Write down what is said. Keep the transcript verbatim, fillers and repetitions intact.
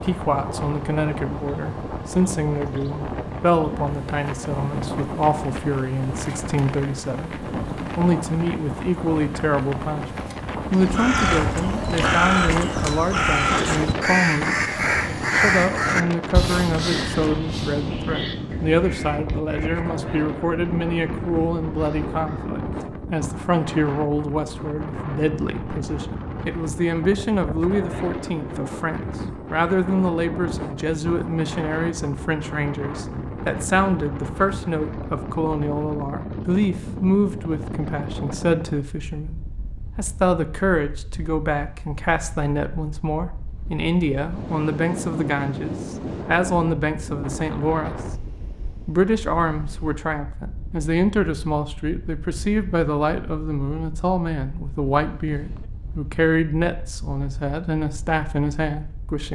Pequots on the Connecticut border, sensing their doom, fell upon the tiny settlements with awful fury in sixteen thirty-seven, only to meet with equally terrible punishment. When the trunk was opened, they found in it a large basket made calmly, shut up, and the covering of it showed with red thread. On the other side of the ledger must be recorded many a cruel and bloody conflict, as the frontier rolled westward with deadly precision. It was the ambition of Louis the fourteenth of France, rather than the labors of Jesuit missionaries and French rangers, that sounded the first note of colonial alarm. Caliph, moved with compassion, said to the fisherman, "Hast thou the courage to go back and cast thy net once more? In India, on the banks of the Ganges, as on the banks of the Saint Lawrence, British arms were triumphant. As they entered a small street, they perceived by the light of the moon a tall man with a white beard, who carried nets on his head and a staff in his hand.